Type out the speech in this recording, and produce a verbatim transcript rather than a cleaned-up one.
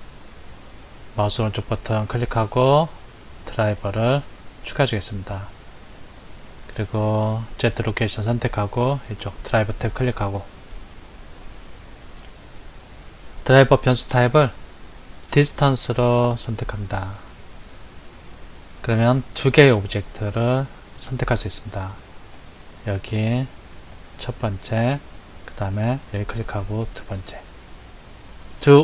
마우스 오른쪽 버튼 클릭하고 드라이버를 추가 주겠습니다. 그리고 Z 로케이션 선택하고 이쪽 드라이버 탭 클릭하고 드라이버 변수 타입을 디스턴스로 선택합니다. 그러면 두 개의 오브젝트를 선택할 수 있습니다. 여기 첫 번째, 그 다음에 여기 클릭하고 두 번째.